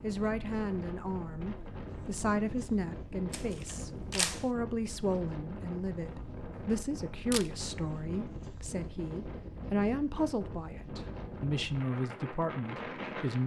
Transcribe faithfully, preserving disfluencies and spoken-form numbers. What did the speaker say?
His right hand and arm, the side of his neck and face were horribly swollen and livid. "This is a curious story," said he, "and I am puzzled by it." The mission of his department is